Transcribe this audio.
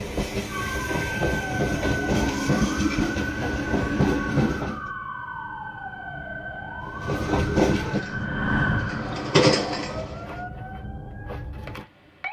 (no speech)